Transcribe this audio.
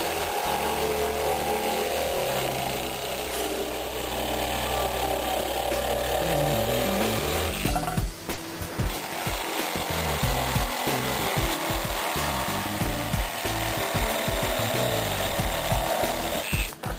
(no speech)